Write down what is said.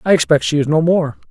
I expect she is no more.